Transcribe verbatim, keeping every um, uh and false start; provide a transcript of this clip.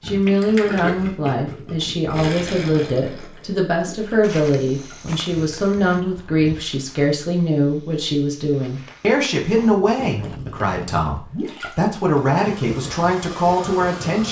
She merely went on with life as she always had lived it, to the best of her ability, and she was so numbed with grief she scarcely knew what she was doing. "Airship hidden away!" cried Tom. That's what Eradicate was trying to call to our attention.